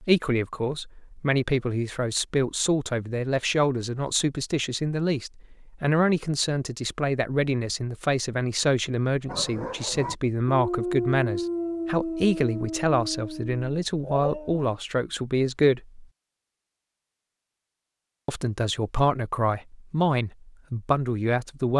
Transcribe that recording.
Equally, of course, many people who throw spilt salt over their left shoulders are not superstitious in the least, and are only concerned to display that readiness in the face of any social emergency which is said to be the mark of good manners. How eagerly we tell ourselves that in a little while all our strokes will be as good. Often does your partner cry, "Mine," and bundle you out of the way.